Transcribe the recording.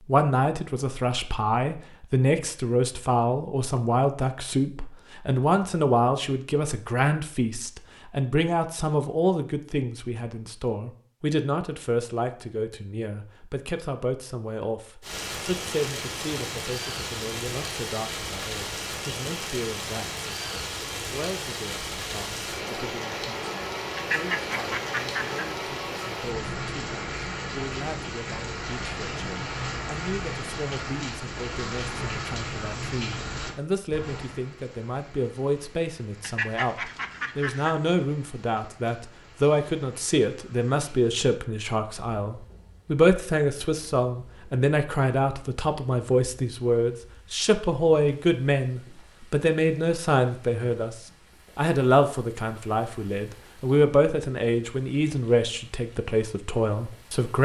One night it was a thrush pie, the next a roast fowl or some wild duck soup, and once in a while she would give us a grand feast and bring out some of all the good things we had in store. We did not at first like to go too near, but kept our boat some way off. Fritz said we could see that the faces of the men were not so dark as I heard. His no fear of that, well to do it fast, to give you a we were glad to go down to the beach for a chill. I knew that a swarm of bees had built their nests in the trunk of that tree, and this led me to think that there might be a void space in it somewhere out. There is now no room for doubt that, though I could not see it, there must be a ship near Shark's Isle. We both sang a Swiss song, and then I cried out at the top of my voice these words, "Ship ahoy, good men!" But they made no sign that they heard us. I had a love for the kind of life we led, and we were both at an age when ease and rest should take the place of toil. So